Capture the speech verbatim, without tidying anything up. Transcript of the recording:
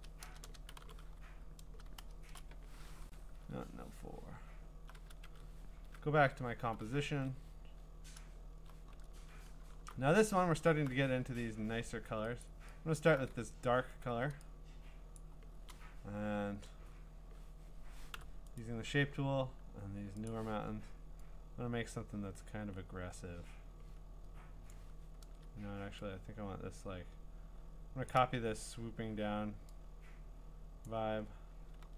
No, no four. Go back to my composition. Now this one, we're starting to get into these nicer colors. I'm going to start with this dark color. And using the shape tool and these newer mountains, I'm going to make something that's kind of aggressive. You know, actually I think I want this like, I'm going to copy this swooping down vibe.